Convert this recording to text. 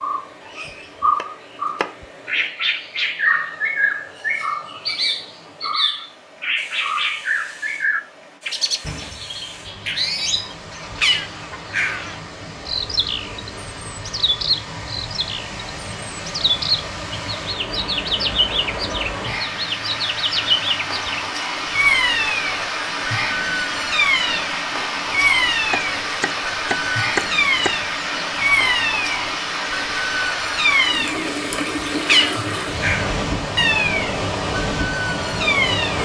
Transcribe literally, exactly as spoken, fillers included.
(no speech)